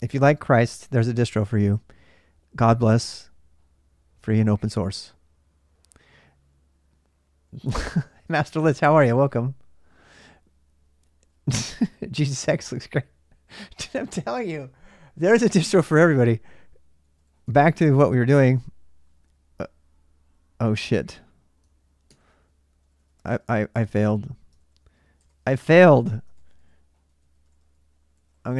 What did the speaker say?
If you like Christ, there's a distro for you. God bless. Free and open source. Master Litz, how are you? Welcome. Jesus X looks great. I'm telling you, there's a distro for everybody. Back to what we were doing. Oh shit. I failed. I failed. I'm